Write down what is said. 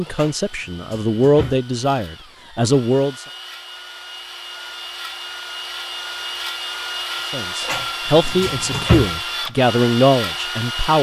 conception of the world they desired as a world sense, healthy and secure, gathering knowledge and power.